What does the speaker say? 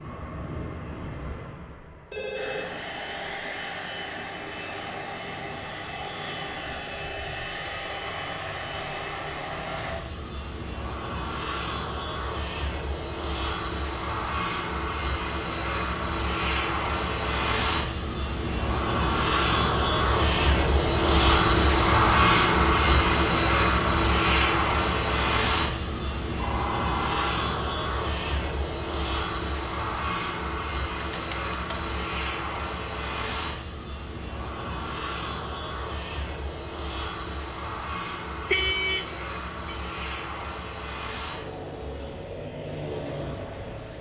(no speech)